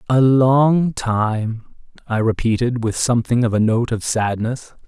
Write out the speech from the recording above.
"A long time," I repeated with something of a note of sadness.